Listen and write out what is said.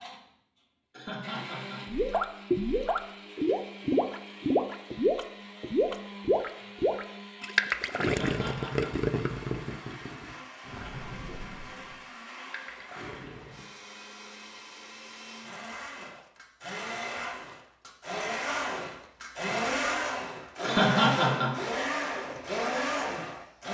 (no speech)